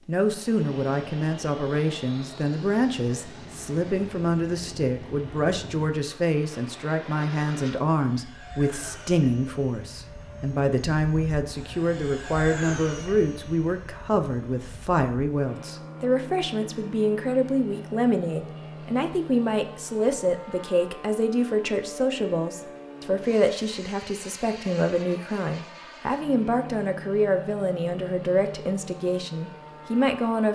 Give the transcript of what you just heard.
No sooner would I commence operations than the branches, slipping from under the stick, would brush George's face and strike my hands and arms with stinging force. And by the time we had secured the required number of roots, we were covered with fiery welts. The refreshments would be incredibly weak lemonade, and I think we might solicit the cake as they do for church sociables, for fear that she should have to suspect him of a new crime. Having embarked on a career of villainy under her direct instigation, he might go on a